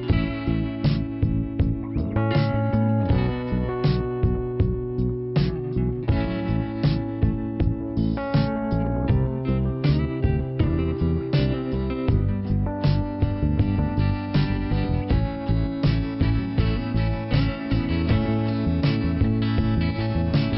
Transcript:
(no speech)